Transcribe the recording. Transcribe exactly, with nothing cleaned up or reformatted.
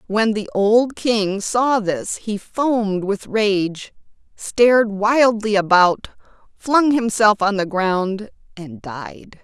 When the old king saw this, he foamed with rage, stared wildly about, flung himself on the ground, and died.